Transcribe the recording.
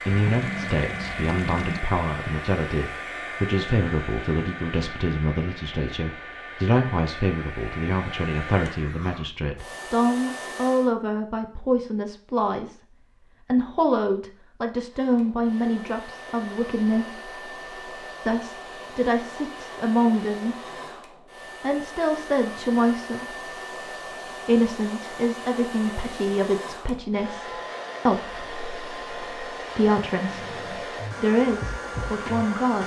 In the United States, the unbounded power and authority, which is favorable to the legal despotism of the legislature, is likewise favorable to the arbitrary authority of the magistrate. Stung all over by poisonous flies, and hollowed like the stone by many drops of wickedness, thus did I sit among them, and still said to myself, innocent is everything petty of its pettiness. Oh, the utterance, there is but one God.